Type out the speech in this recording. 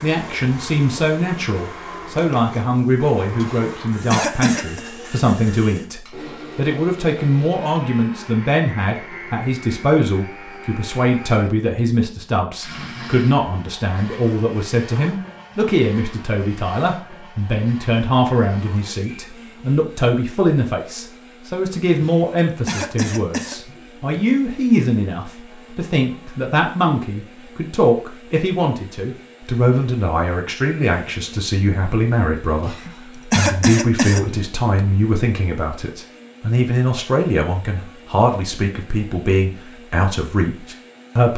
The action seemed so natural, so like a hungry boy who gropes in the dark pantry for something to eat, that it would have taken more arguments than Ben had at his disposal to persuade Toby that his Mr. Stubbs could not understand all that was said to him. "Look here, Mr. Toby Tyler," and Ben turned half around in his seat and looked Toby full in the face, so as to give more emphasis to his words. "Are you heathen enough to think that monkey could talk if he wanted to?" "Mr. Rowland and I are extremely anxious to see you happily married, brother, and indeed we feel it is time you were thinking about it. And even in Australia one can hardly speak of people being out of reach."